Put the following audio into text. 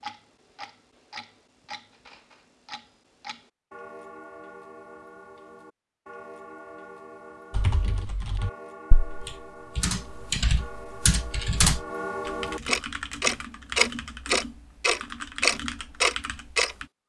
(no speech)